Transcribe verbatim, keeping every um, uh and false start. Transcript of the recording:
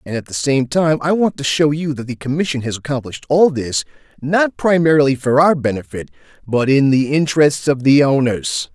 And at the same time, I want to show you that the Commission has accomplished all this not primarily for our benefit, but in the interests of the owners.